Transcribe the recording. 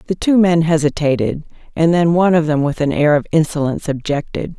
The two men hesitated, and then one of them with an air of insolence objected.